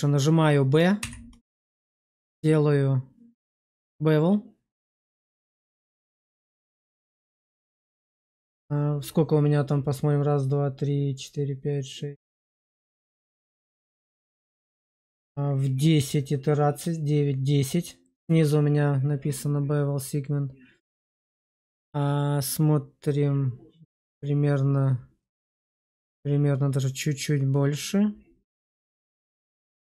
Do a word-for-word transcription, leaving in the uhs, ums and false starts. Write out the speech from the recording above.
Нажимаю B, делаю bevel. Сколько у меня там, посмотрим, раз, два, три, четыре, пять, шесть. В десять итераций, девять, десять. Снизу у меня написано bevel segment. А, смотрим примерно, примерно даже чуть-чуть больше.